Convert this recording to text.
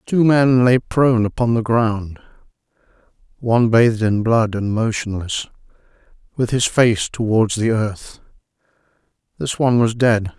2 men lay prone upon the ground, one bathed in blood and motionless, with his face towards the earth. This one was dead,